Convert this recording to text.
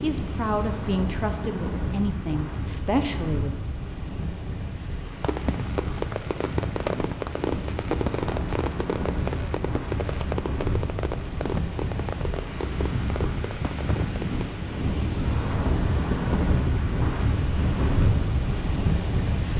He's proud of being trusted with anything, especially with